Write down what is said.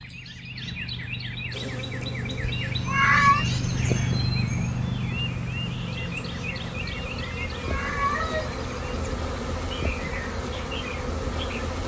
(no speech)